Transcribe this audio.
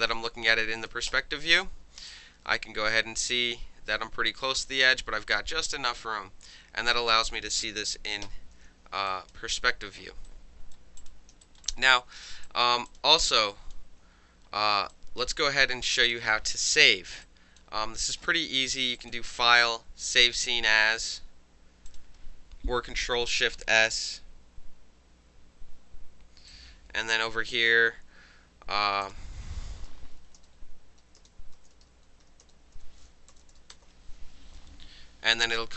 that I'm looking at it in the perspective view, I can go ahead and see that I'm pretty close to the edge, but I've got just enough room, and that allows me to see this in perspective view. Now, also, let's go ahead and show you how to save. This is pretty easy. You can do File, Save Scene As, or Control-Shift-S, and then over here, and then it'll